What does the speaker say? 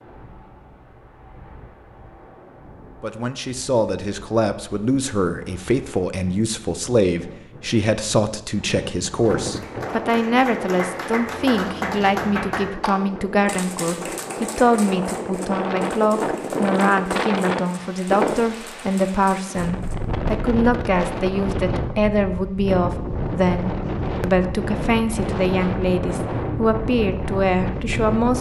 But when she saw that his collapse would lose her a faithful and useful slave, she had sought to check his course. But I nevertheless don't think he'd like me to keep coming to Gardencourt. He told me to put on my cloak and run to Kimberton for the doctor and the parson. I could not guess the use that either would be of then, but took a fancy to the young ladies, who appeared to her to show a most